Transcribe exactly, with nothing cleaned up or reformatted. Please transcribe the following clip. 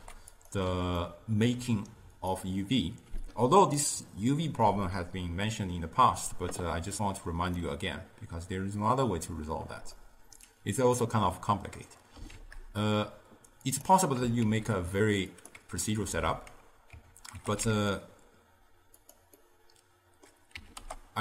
the making of U V. Although this U V problem has been mentioned in the past, but uh, I just want to remind you again, because there is another way to resolve that. It's also kind of complicated. Uh, it's possible that you make a very procedural setup, but uh,